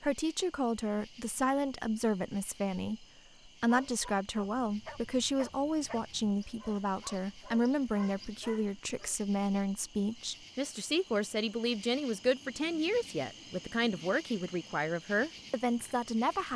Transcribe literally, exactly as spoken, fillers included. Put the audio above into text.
Her teacher called her the silent, observant Miss Fanny, and that described her well, because she was always watching the people about her and remembering their peculiar tricks of manner and speech. Mister Seahorse said he believed Jenny was good for ten years yet, with the kind of work he would require of her. Events that never happened.